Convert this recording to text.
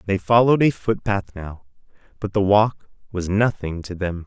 They followed a footpath now, but the walk was nothing to them.